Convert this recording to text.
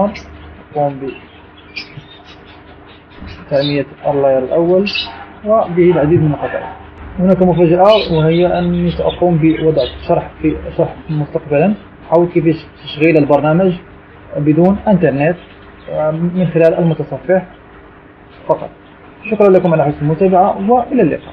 قام بتأمية اللاير الأول وبالعديد من القطع. هناك مفاجأة، وهي أنني سأقوم بوضع شرح مستقبلا حول كيفية تشغيل البرنامج بدون انترنت من خلال المتصفح فقط. شكرا لكم على حسن المتابعة، وإلى اللقاء.